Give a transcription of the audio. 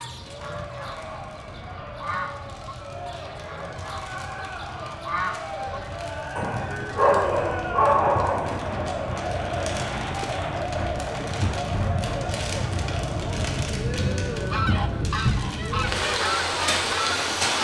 (no speech)